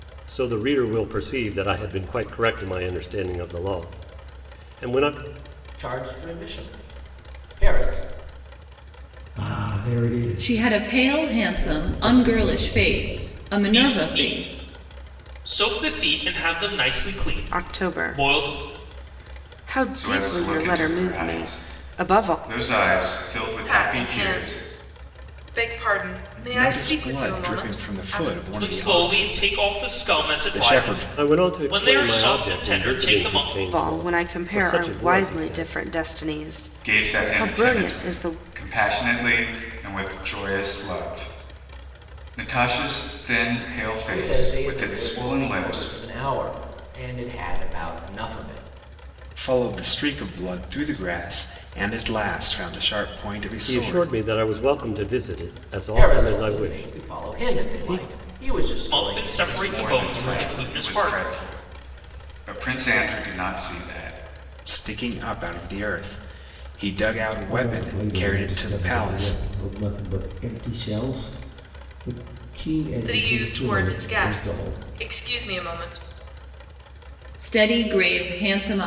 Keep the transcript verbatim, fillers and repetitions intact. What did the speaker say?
So the reader will perceive that I had been quite correct in my understanding of the law. And when I... Charged for admission. Paris. Ah, there it is. She had a pale, handsome, ungirlish face. A Minerva Beef. face. Soak the feet and have them nicely cleaned. October. Boiled. How deeply your letter moved me. Above all. Those eyes filled with happy tears. Beg pardon. May I speak with you a moment? Dripping from the foot of one of the slowly and take off the scum as it rises. I went on to when they are soft and tender, take them off. Well, when I compare our widely different destinies, gaze at him. How brilliant is the compassionately and with joyous love. Natasha's thin, pale face with its swollen lips. An hour, and it had about enough of it. Followed the streak of blood through the grass, and at last found the sharp point of his sword. He assured me that I was welcome to visit it as often as I wished. They could follow him if they liked. He was just small and separate the bones from the glutinous part. But Prince Andrew did not see that. Sticking up out of the earth, he dug out a weapon and carried it to the palace. That he used towards his guests. Excuse me a moment. Steady, grave, handsome